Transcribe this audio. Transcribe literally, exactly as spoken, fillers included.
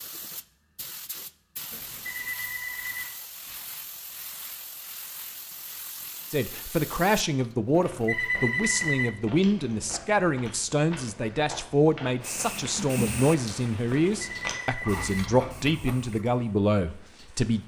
Said, for the crashing of the waterfall, the whistling of the wind and the scattering of stones as they dashed forward made such a storm of noises in her ears, backwards and dropped deep into the gully below, to be